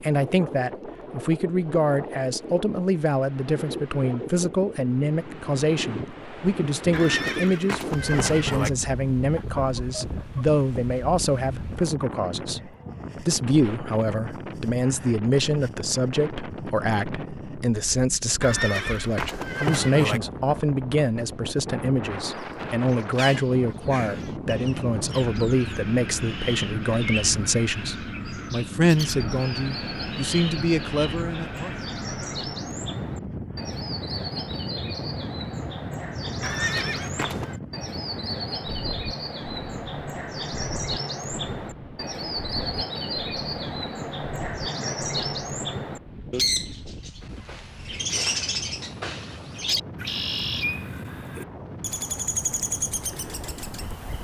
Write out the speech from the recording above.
And I think that if we could regard as ultimately valid the difference between physical and mnemic causation, we could distinguish images from sensations as having mnemic causes, though they may also have physical causes. This view, however, demands the admission of the subject, or act, in the sense discussed in our first lecture. Hallucinations often begin as persistent images and only gradually acquire that influence over belief that makes the patient regard them as sensations. My friend, said Gondry, you seem to be a clever and